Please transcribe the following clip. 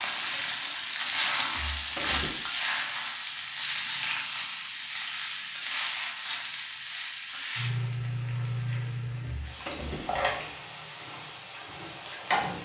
(no speech)